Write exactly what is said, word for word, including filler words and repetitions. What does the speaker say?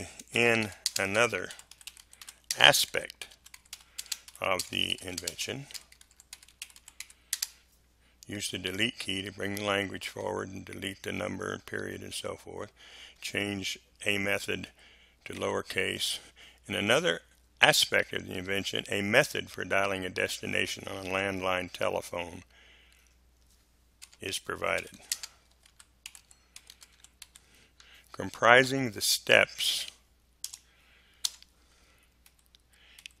in another aspect of the invention. Use the delete key to bring the language forward and delete the number, period, and so forth. Change a method to lowercase. In another aspect of the invention, a method for dialing a destination on a landline telephone is provided, comprising the steps